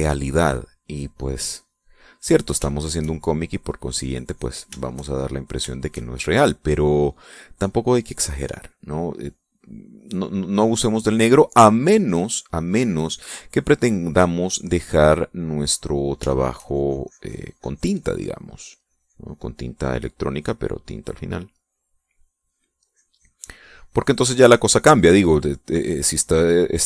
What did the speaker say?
realidad. Y pues, cierto, estamos haciendo un cómic y por consiguiente pues vamos a dar la impresión de que no es real, pero tampoco hay que exagerar, ¿no? No usemos del negro a menos que pretendamos dejar nuestro trabajo con tinta, digamos, ¿no? Con tinta electrónica, pero tinta al final. Porque entonces ya la cosa cambia, digo, si está